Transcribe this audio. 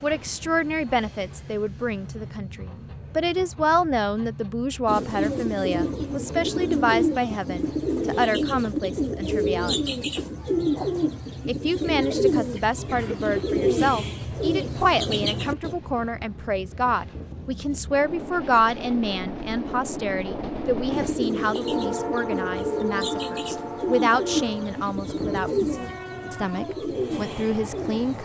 what extraordinary benefits they would bring to the country. But it is well known that the bourgeois paterfamilias was specially devised by heaven to utter commonplaces and trivialities. If you've managed to cut the best part of the bird for yourself, eat it quietly in a comfortable corner and praise God. We can swear before God and man and posterity that we have seen how the police organized the massacres, without shame and almost without pity. Stomach went through his clean